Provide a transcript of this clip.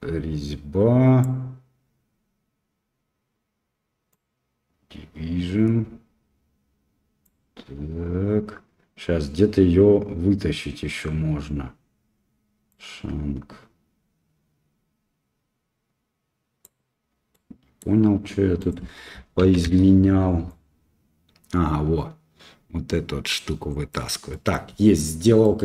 резьба, Division. Так, сейчас где-то ее вытащить еще можно. Шанк. Понял, что я тут поизменял. Вот эту вот штуку вытаскиваю. Так, есть, сделал